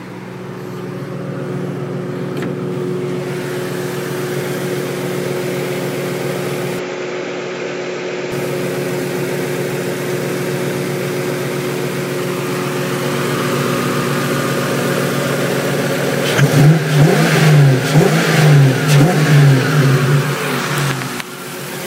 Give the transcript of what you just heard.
(no speech)